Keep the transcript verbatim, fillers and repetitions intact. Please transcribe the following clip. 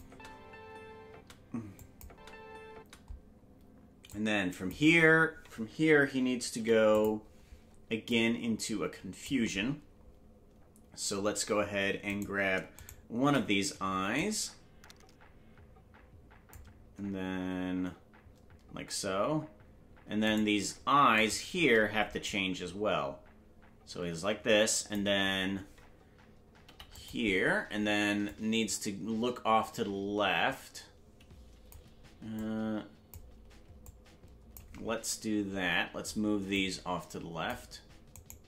And then from here, from here, he needs to go again into a confusion. So let's go ahead and grab one of these eyes. And then, like so. And then these eyes here have to change as well. So he's like this, and then here, and then needs to look off to the left. Uh, let's do that. Let's move these off to the left.